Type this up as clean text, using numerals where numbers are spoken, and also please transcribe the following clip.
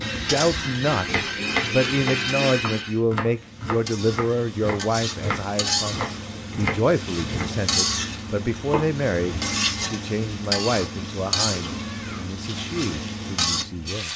Doubt not, but in acknowledgment you will make your deliverer your wife as I have promised. He joyfully consented, but before they married, she changed my wife into a hind, and this is she whom you see here."